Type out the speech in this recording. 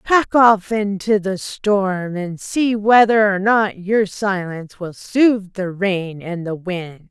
Pack off into the storm and see whether or not your silence will soothe the rain and the wind.